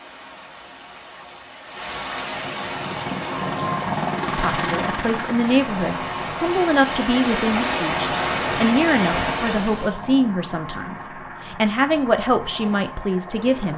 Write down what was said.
Possibly a place in the neighborhood, humble enough to be within his reach, and near enough for the hope of seeing her sometimes, and having what help she might please to give him.